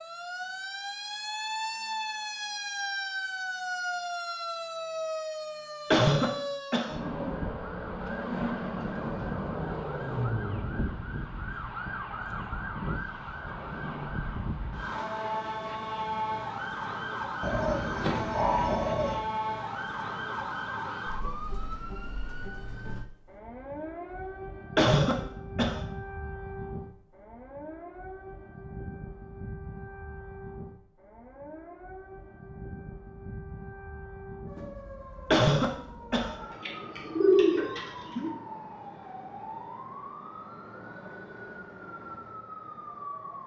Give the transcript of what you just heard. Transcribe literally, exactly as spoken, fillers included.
(no speech)